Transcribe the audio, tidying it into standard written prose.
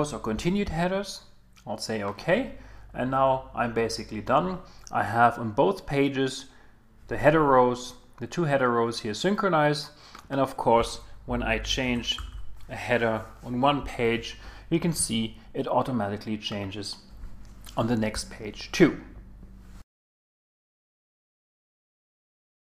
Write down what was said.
or continued headers. I'll say OK, and now I'm basically done. I have on both pages the header rows, the two header rows here synchronized, and of course when I change a header on one page, you can see it automatically changes on the next page too.